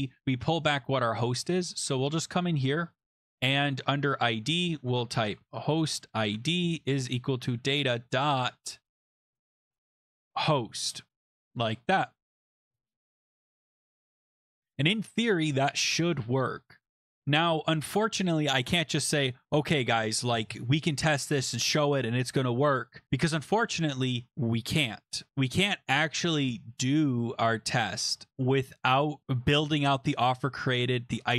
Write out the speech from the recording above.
we pull back what our host is. So we'll just come in here and under ID, we'll type host ID is equal to data dot host, like that. And in theory, that should work. Now, unfortunately, I can't just say, okay, guys, like we can test this and show it and it's going to work, because unfortunately, we can't. We can't actually do our test without building out the offer created, the